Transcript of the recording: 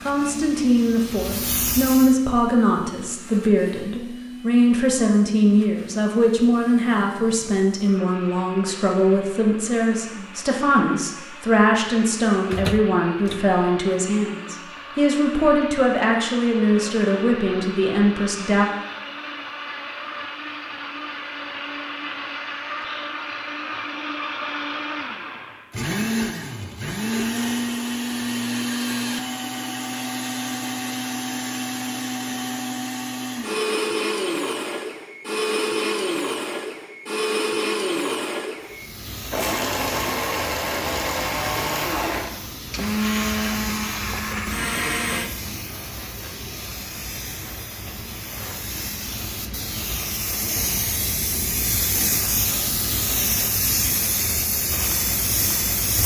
Constantine IV, known as Pogonatus the Bearded, reigned for 17 years, of which more than half were spent in one long struggle with the Saracens. Stephanus thrashed and stoned everyone who fell into his hands. He is reported to have actually administered a whipping to the Empress Dactylia.